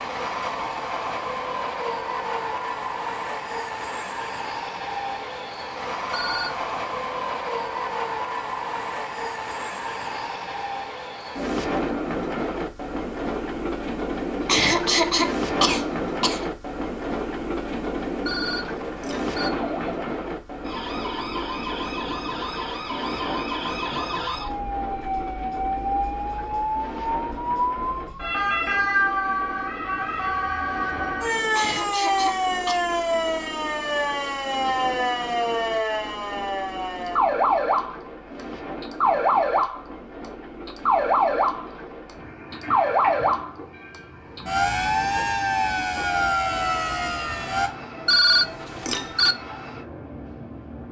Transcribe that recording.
(no speech)